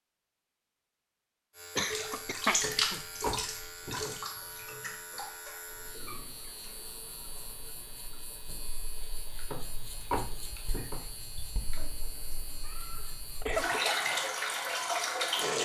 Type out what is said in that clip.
(no speech)